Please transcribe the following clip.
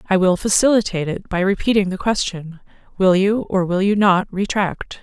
I will facilitate it by repeating the question. Will you or will you not retract?